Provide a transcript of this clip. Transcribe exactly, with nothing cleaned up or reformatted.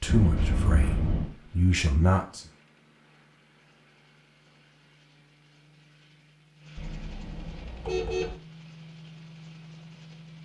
too much of rain you shall not see.